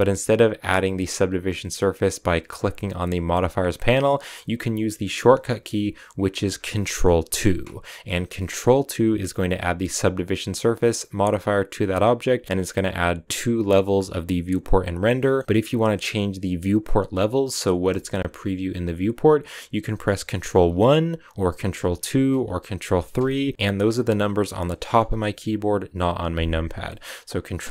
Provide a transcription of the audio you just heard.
but instead of adding the subdivision surface by clicking on the modifiers panel, you can use the shortcut key, which is Ctrl-2. And Ctrl-2 is going to add the subdivision surface modifier to that object, and it's going to add 2 levels of the viewport and render. But if you want to change the viewport levels, so what it's going to preview in the viewport, you can press Ctrl-1 or Ctrl-2 or Ctrl-3, and those are the numbers on the top of my keyboard, not on my numpad. So Ctrl